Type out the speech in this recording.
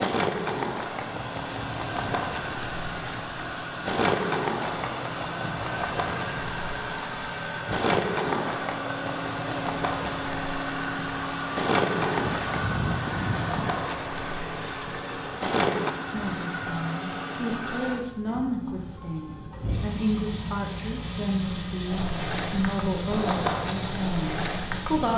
Notwithstanding, his courage notwithstanding, an English archer then perceived the noble Earl descend. "Hold on!"